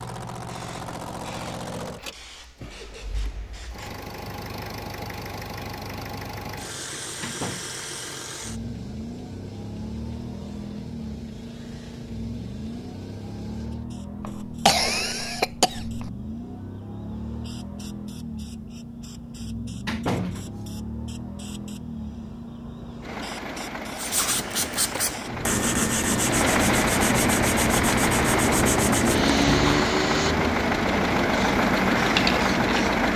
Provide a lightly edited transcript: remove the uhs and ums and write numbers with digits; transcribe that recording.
(no speech)